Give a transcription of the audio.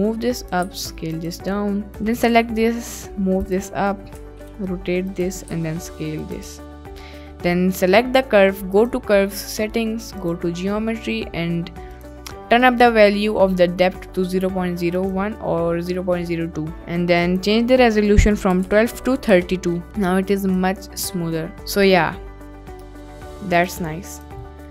move this up, scale this down, then select this, move this up, rotate this, and then scale this. Then select the curve, go to curves settings, go to geometry and turn up the value of the depth to 0.01 or 0.02, and then change the resolution from 12 to 32. Now it is much smoother. So yeah, that's nice.